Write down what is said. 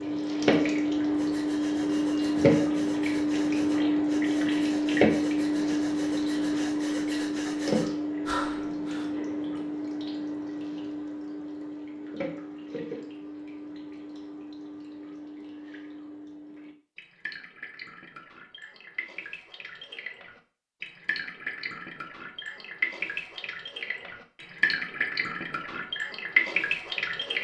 (no speech)